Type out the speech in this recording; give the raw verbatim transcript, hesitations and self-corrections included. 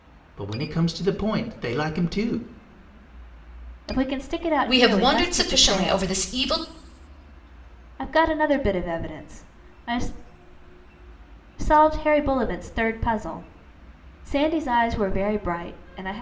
But when it comes to the point, they like him too. If we can stick it out. We have we wondered sufficiently over this evil. I've got another bit of evidence. I solved Harry Bullivant's third puzzle. Sandy's eyes were very bright, and I